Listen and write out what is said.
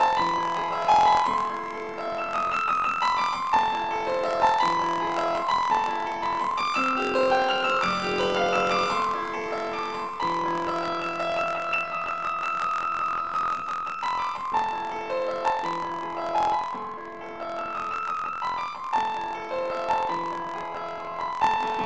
(no speech)